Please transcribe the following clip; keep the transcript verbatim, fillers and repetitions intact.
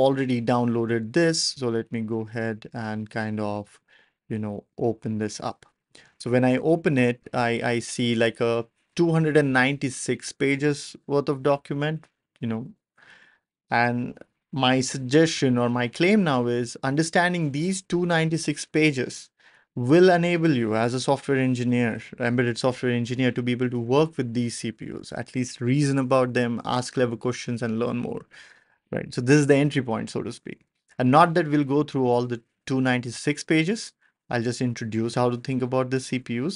already downloaded this. So let me go ahead and kind of, you know, open this up. So when I open it, I, I see like a two hundred ninety-six pages worth of document, you know, and my suggestion or my claim now is understanding these two hundred ninety-six pages will enable you as a software engineer, embedded software engineer, to be able to work with these C P Us, at least reason about them, ask clever questions and learn more, right? So this is the entry point, so to speak. And not that we'll go through all the two hundred ninety-six pages. I'll just introduce how to think about the C P Us.